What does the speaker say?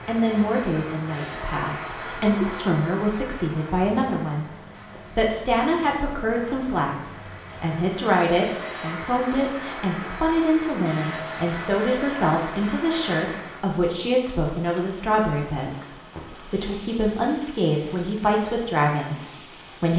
And then more days and nights passed, and this rumor was succeeded by another one, that Stana had procured some flax, and had dried it, and combed it, and spun it into linen, and sewed it herself into the shirt of which she had spoken over the strawberry beds, which will keep him unscathed when he fights with dragons, when